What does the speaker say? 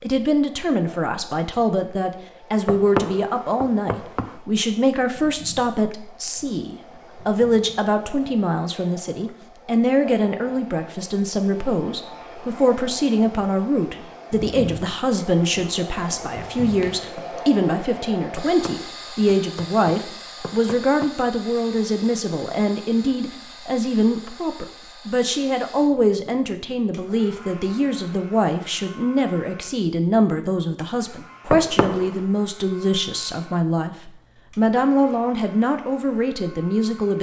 It had been determined for us by Talbot that, as we were to be up all night, we should make our first stop at C., a village about 20 miles from the city, and there get an early breakfast and some repose, before proceeding upon our route, that the age of the husband should surpass by a few years, even by 15 or 20, the age of the wife, was regarded by the world as admissible, and, indeed, as even proper. But she had always entertained the belief that the years of the wife should never exceed in number those of the husband. Questionably the most delicious of my life, Madame Lalande had not overrated the musical ability